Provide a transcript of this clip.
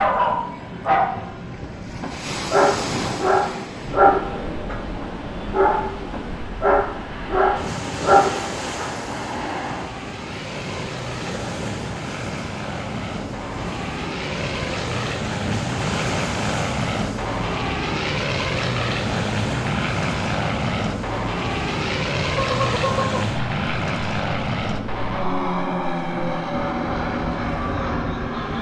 (no speech)